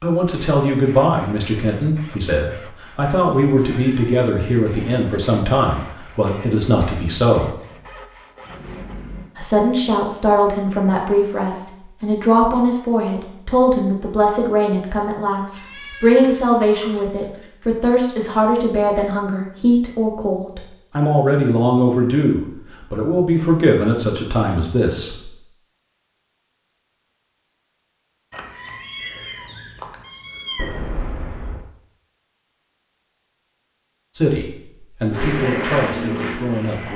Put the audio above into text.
"I want to tell you goodbye, Mr. Kenton," he said. "I thought we were to be together here at the inn for some time, but it is not to be so." A sudden shout startled him from that brief rest, and a drop on his forehead told him that the blessed rain had come at last, bringing salvation with it, for thirst is harder to bear than hunger, heat or cold. "I'm already long overdue, but it will be forgiven at such a time as this." City, and the people of Charleston were throwing up